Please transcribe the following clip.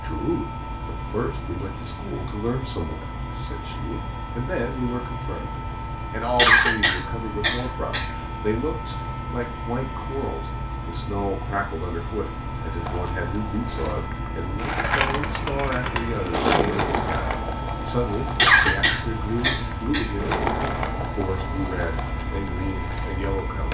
True, but first we went to school to learn some more, said she, and then we were confirmed. And all the trees were covered with more frost. They looked like white corals. The snow crackled underfoot, as if one had new boots on, and one star after the other stayed in the sky. Suddenly, the atmosphere grew blue again. The forest grew red and green and yellow color.